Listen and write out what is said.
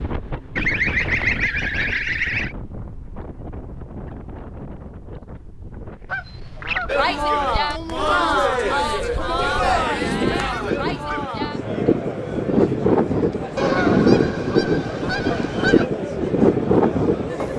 (no speech)